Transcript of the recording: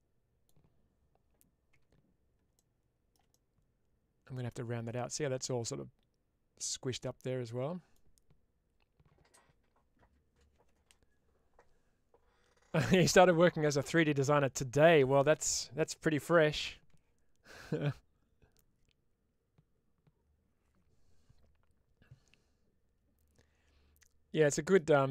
I'm going to have to round that out. See how that's all sort of squished up there as well? He started working as a 3D designer today. Well, that's pretty fresh. Yeah, it's a good